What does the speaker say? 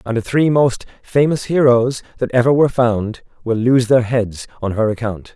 and the 3 most famous heroes that ever were found will lose their heads on her account.